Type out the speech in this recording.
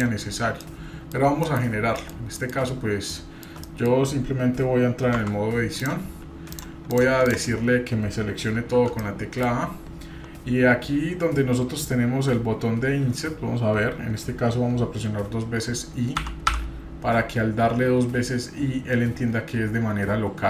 necesario, pero vamos a generarlo. En este caso pues yo simplemente voy a entrar en el modo edición, voy a decirle que me seleccione todo con la tecla A, y aquí donde nosotros tenemos el botón de insert, vamos a ver, en este caso vamos a presionar 2 veces I, para que al darle 2 veces I él entienda que es de manera local.